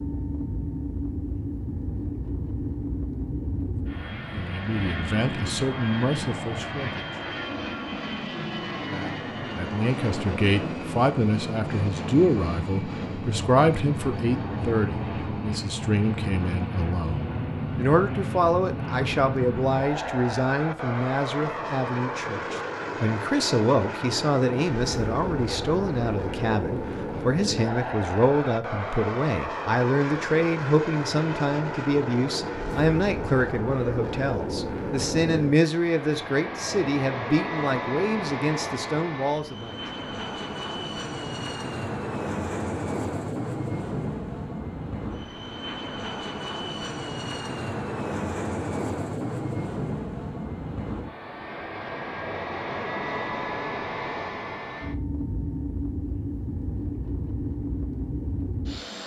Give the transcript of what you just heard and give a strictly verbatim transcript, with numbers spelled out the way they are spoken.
Prevent a certain merciful shrinkage. At Lancaster Gate, five minutes after his due arrival, prescribed him for eight thirty. Missus Stringham came in alone. In order to follow it, I shall be obliged to resign from Nazareth Avenue Church. When Chris awoke, he saw that Amos had already stolen out of the cabin, for his hammock was rolled up and put away. I learned the trade, hoping sometime to be of use. I am night clerk at one of the hotels. The sin and misery of this great city have beaten like waves against the stone walls of my